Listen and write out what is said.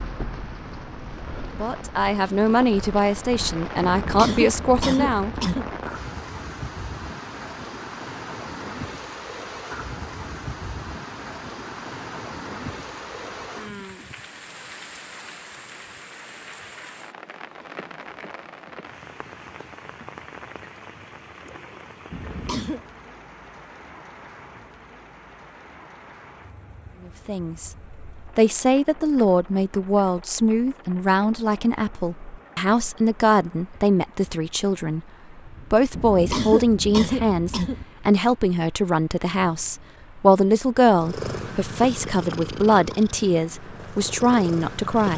But I have no money to buy a station, and I can't be a squatter now. Of things. They say that the Lord made the world smooth and round like an apple. In the house in the garden they met the 3 children, both boys holding Jean's hands and helping her to run to the house, while the little girl, her face covered with blood and tears, was trying not to cry.